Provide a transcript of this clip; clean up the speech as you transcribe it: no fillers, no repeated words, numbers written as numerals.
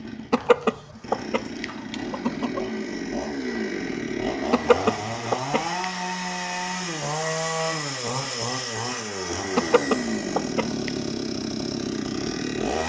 (no speech)